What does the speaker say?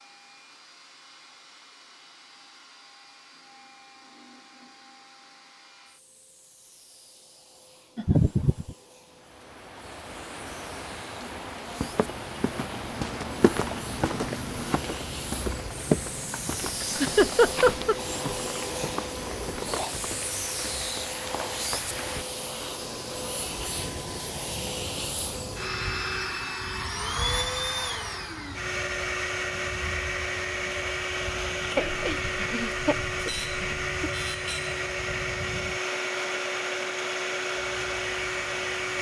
(no speech)